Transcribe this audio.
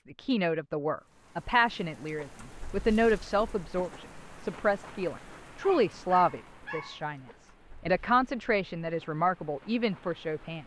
the keynote of the work, a passionate lyricism with a note of self-absorption, suppressed feeling, truly Slavic, this shyness, and a concentration that is remarkable even for Chopin.